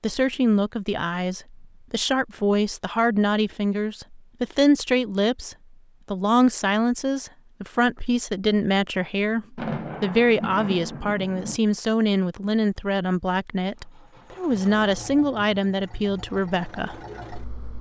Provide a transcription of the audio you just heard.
the searching look of the eyes, the sharp voice, the hard knotty fingers, the thin straight lips, the long silences, the front piece that didn't match her hair, the very obvious parting that seemed sewn in with linen thread on black net. There was not a single item that appealed to Rebecca.